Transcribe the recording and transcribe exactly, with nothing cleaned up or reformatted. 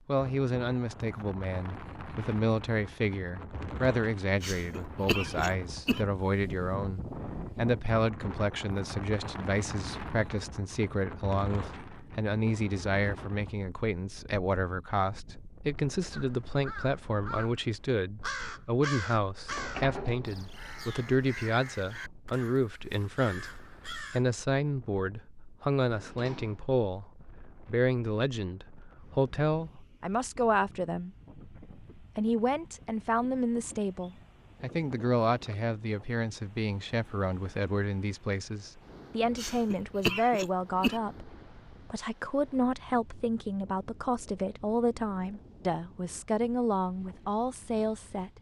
Well, he was an unmistakable man, with a military figure, rather exaggerated with bulbous eyes that avoided your own, and a pallid complexion that suggested vices practiced in secret along with an uneasy desire for making acquaintance at whatever cost. It consisted of the plank platform on which he stood, a wooden house, half-painted, with a dirty piazza, unroofed in front, and a signboard hung on a slanting pole, bearing the legend, Hotel... I must go after them. And he went and found them in the stable. I think the girl ought to have the appearance of being chaperoned with Edward in these places. The entertainment was very well got up, but I could not help thinking about the cost of it all the time. Da was scudding along with all sails set,